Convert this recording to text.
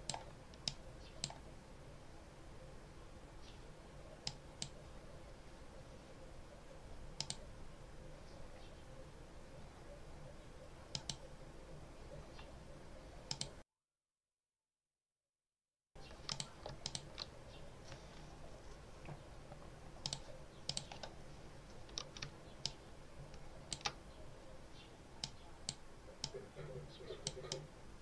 (no speech)